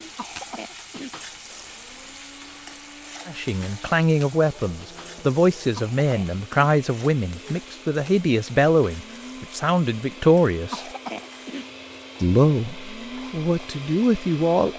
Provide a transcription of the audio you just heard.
Crashing and clanging of weapons, the voices of men and the cries of women mixed with a hideous bellowing, which sounded victorious. "Lo, what to do with you all?